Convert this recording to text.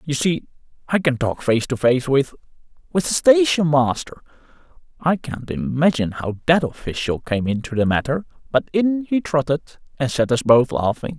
You see, I can talk face-to-face with the station master. I can't imagine how that official came into the matter, but in he trotted and set us both laughing.